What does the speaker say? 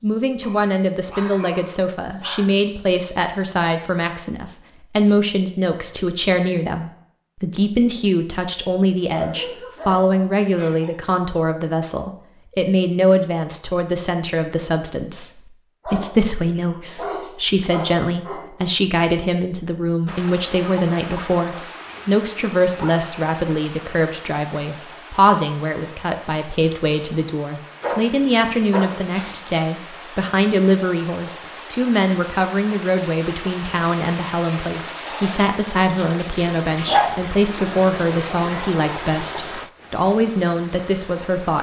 Moving to one end of the spindle-legged sofa, she made place at her side for Maxineff, and motioned Noakes to a chair near them. The deepened hue touched only the edge, following regularly the contour of the vessel. It made no advance toward the center of the substance. "It's this way, Noakes," she said gently, as she guided him into the room in which they were the night before. Noakes traversed less rapidly the curved driveway, pausing where it was cut by a paved way to the door. Late in the afternoon of the next day, behind a livery horse, 2 men were covering the roadway between town and the Hellam place. He sat beside her on the piano bench and placed before her the songs he liked best. I'd always known that this was her thought.